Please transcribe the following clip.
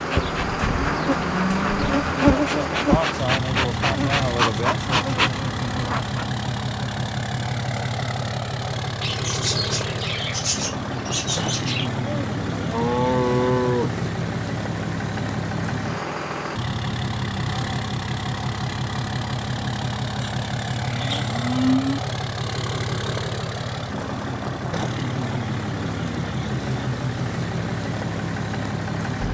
lights on, it will come down a little bit.